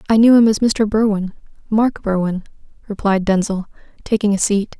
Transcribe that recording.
"I knew him as Mr. Berwin, Mark Berwin," replied Denzel, taking a seat.